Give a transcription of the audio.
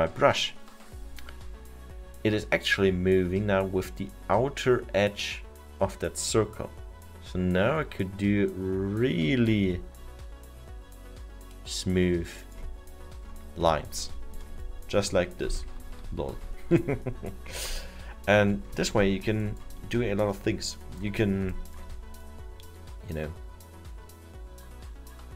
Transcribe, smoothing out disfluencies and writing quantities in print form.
my brush. It is actually moving now with the outer edge of that circle. So now I could do really smooth lines, just like this. Lol. And this way you can do a lot of things. You can, you know,